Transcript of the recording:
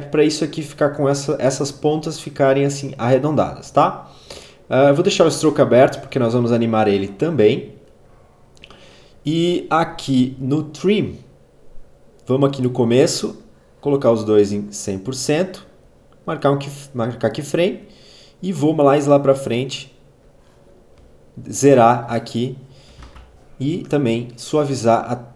para isso aqui ficar com essas pontas ficarem assim arredondadas, tá? Eu vou deixar o stroke aberto porque nós vamos animar ele também. E aqui no trim, vamos aqui no começo, colocar os dois em 100%, marcar keyframe e vou mais lá para frente, zerar aqui e também suavizar